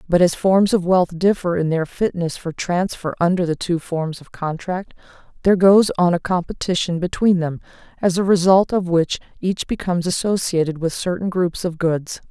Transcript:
But as forms of wealth differ in their fitness for transfer under the two forms of contract, there goes on a competition between them, as a result of which each becomes associated with certain groups of goods.